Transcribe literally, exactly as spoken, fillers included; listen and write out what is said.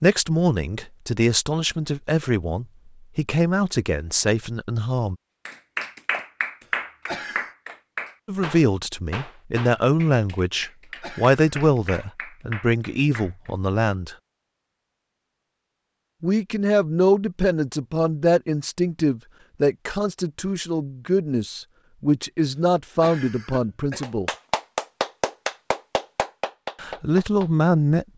Next morning, to the astonishment of everyone, he came out again safe and unharmed. Revealed to me, in their own language, why they dwell there and bring evil on the land. We can have no dependence upon that instinctive, that constitutional goodness which is not founded upon principle. The little old man met